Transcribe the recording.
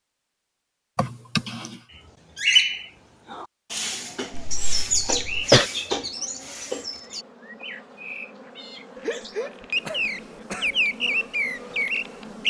(no speech)